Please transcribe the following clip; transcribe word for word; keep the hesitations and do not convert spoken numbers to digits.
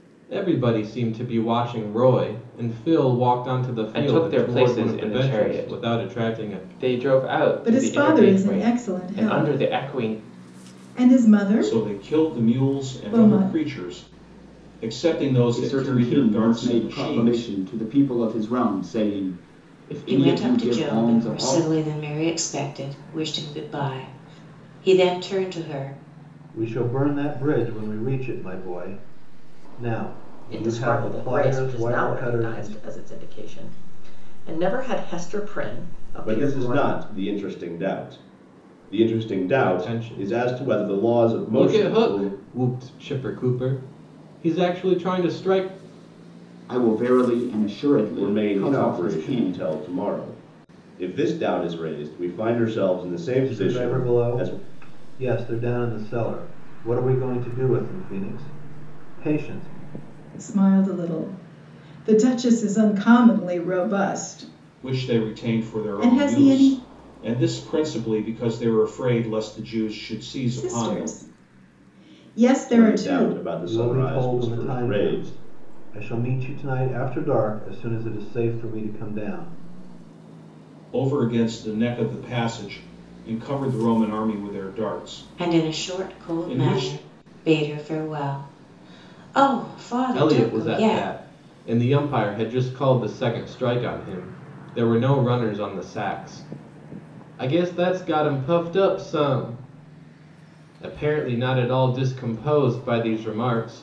Everybody seemed to be watching Roy, and Phil walked onto the field and took their places in the chariot without attracting it. They drove out but to his the father is an excellent help. And under the echoing. And his mother? So they killed the mules and Beaumont. Other creatures, excepting those that carried their darts and machines. Proclamation to the people of his realm, saying, "If he went up to Joan more civilly than Mary expected, wished him goodbye. He then turned to her. We shall burn that bridge when we reach it, my boy. Now, it described the pliers, which is now recognized as its indication. And never had Hester Prynne appeared. But this is not the interesting doubt. The interesting doubt is as to whether the laws of motion... Look at Hook, whooped Chipper Cooper. He's actually trying to strike... I will verily and assuredly remain in operation until tomorrow. If this doubt is raised, we find ourselves in the same position below? as... Yes, they're down in the cellar. What are we going to do with them, Phoenix? Patience. Smiled a little. The Duchess is uncommonly robust. Which they retained for their and own has use. He any... And this principally because they were afraid lest the Jews should seize Sisters. upon them. Yes, there are two. Doubt about the sunrise was first raised. I shall meet you tonight after dark as soon as it is safe for me to come down. Over against the neck of the passage, and covered the Roman army with their darts. And in a short, cold in manner, which... bade her farewell. Oh, Father, Elliot was at that, and the umpire had just called the second strike on him. There were no runners on the sacks. I guess that's got him puffed up some. Apparently not at all discomposed by these remarks,